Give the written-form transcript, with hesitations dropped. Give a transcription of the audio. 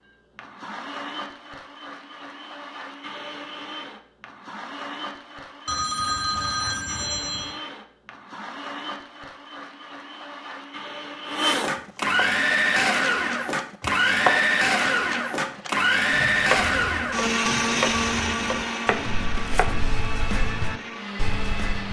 (no speech)